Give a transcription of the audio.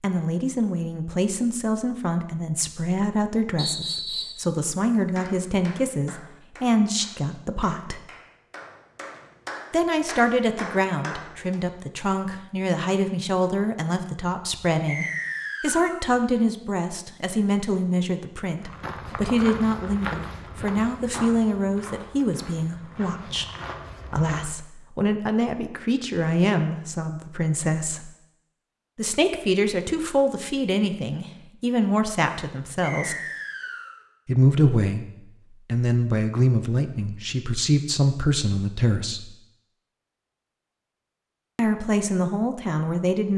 And the ladies-in-waiting placed themselves in front and then spread out their dresses. So the swineherd got his 10 kisses, and she got the pot. Then I started at the ground, trimmed up the trunk near the height of my shoulder, and left the top spreading. His heart tugged in his breast as he mentally measured the print, but he did not linger, for now the feeling arose that he was being watched. Alas, what an unhappy creature I am, sobbed the princess. The snake feeders are too full to feed anything, even more sap to themselves. It moved away, and then by a gleam of lightning she perceived some person on the terrace. Place in the whole town where they did